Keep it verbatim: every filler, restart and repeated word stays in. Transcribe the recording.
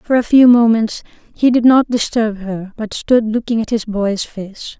For a few moments, he did not disturb her, but stood looking at his boy's face.